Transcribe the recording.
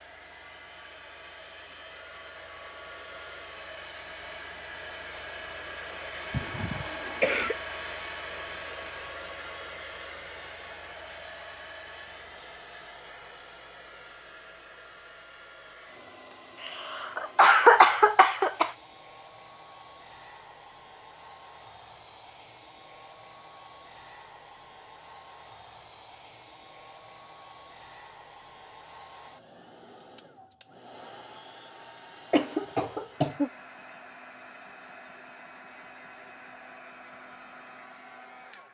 (no speech)